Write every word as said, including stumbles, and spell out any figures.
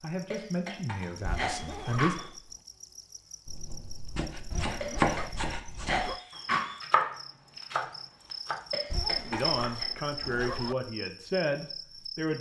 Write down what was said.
I have just mentioned Niels Andersen, and this... On, contrary to what he had said, there would